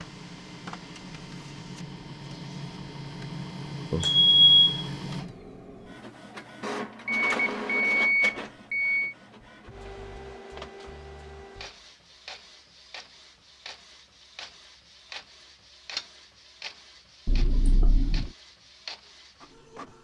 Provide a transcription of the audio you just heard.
(no speech)